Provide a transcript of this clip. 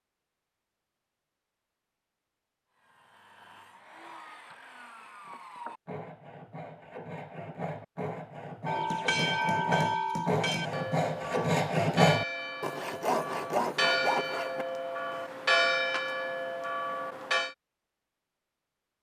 (no speech)